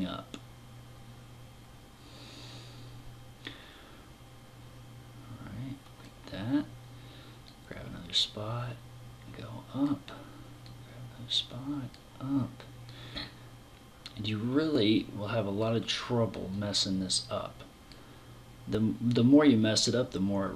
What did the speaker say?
up. Alright, like that. Grab another spot, go up, grab another spot, up. And you really will have a lot of trouble messing this up. The more you mess it up, the more it